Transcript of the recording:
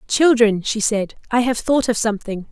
"Children," she said, "I have thought of something.